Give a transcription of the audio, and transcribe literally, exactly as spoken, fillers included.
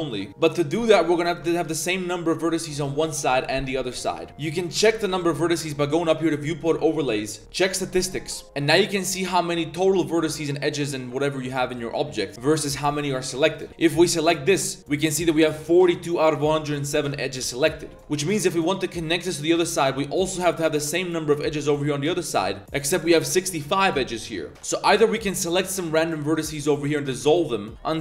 only. But to do that, we're gonna have to have the same number of vertices on one side and the other side. You can check the number of vertices by going up here to viewport overlays, check statistics, and now you can see how many total vertices and edges and whatever you have in your object versus how many are selected. If we select this, we can see that we have forty-two out of one hundred seven edges selected, which means if we want to connect this to the other side, we also have to have the same number of edges over here on the other side, except we have sixty-five edges here. So either we can select some random vertices over here and dissolve them